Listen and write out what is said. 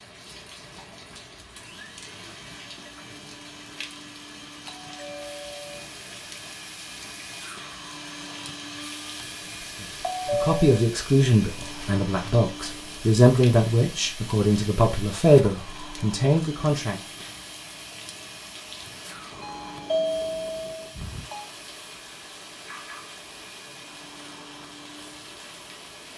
A copy of the Exclusion Bill and the Black Dogs, resembling that which, according to the popular fable, contained the contract